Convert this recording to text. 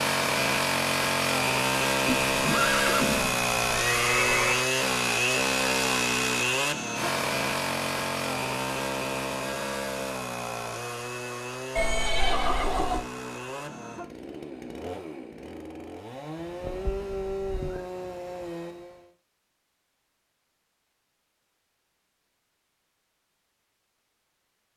(no speech)